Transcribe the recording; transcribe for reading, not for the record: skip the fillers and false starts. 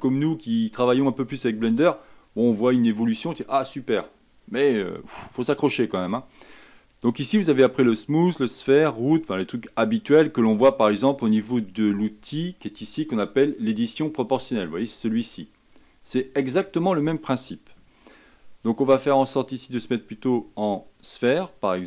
comme nous qui travaillons un peu plus avec Blender, bon, on voit une évolution, tu dis, ah super, mais faut s'accrocher quand même. Hein. Donc ici vous avez après le smooth, le sphere, root, enfin les trucs habituels que l'on voit par exemple au niveau de l'outil qui est ici qu'on appelle l'édition proportionnelle. Vous voyez, celui-ci. C'est exactement le même principe. Donc on va faire en sorte ici de se mettre plutôt en sphère par exemple.